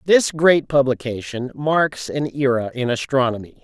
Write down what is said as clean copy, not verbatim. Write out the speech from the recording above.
This great publication marks an era in astronomy.